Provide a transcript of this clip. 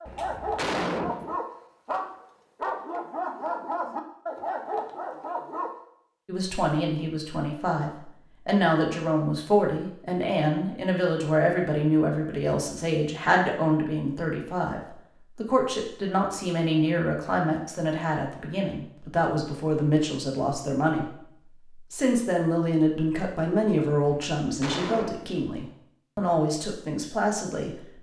He was 20 and he was 25. And now that Jerome was 40, and Anne, in a village where everybody knew everybody else's age, had to own to being 35, the courtship did not seem any nearer a climax than it had at the beginning, but that was before the Mitchells had lost their money. Since then, Lillian had been cut by many of her old chums, and she felt it keenly, and always took things placidly,